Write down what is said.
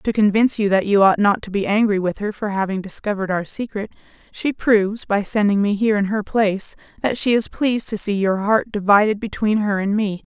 To convince you that you ought not to be angry with her for having discovered our secret, she proves, by sending me here in her place, that she is pleased to see your heart divided between her and me,